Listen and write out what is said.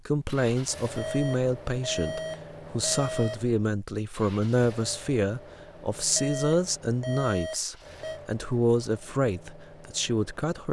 complaints of a female patient who suffered vehemently from a nervous fear of scissors and knives, and who was afraid that she would cut